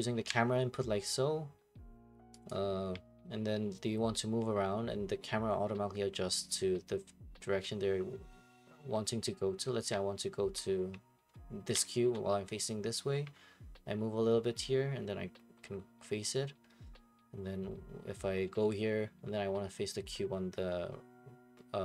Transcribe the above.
using the camera input like so, and then do you want to move around and the camera automatically adjusts to the direction they're wanting to go to. Let's say I want to go to this cube while I'm facing this way. I move a little bit here and then I can face it, and then if I go here and then I want to face the cube on the